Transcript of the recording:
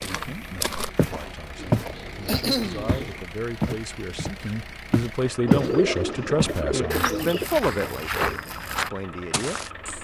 Reside at the very place we are seeking is a place they don't wish us to trespass in. It's been full of it lately, explained the idiot.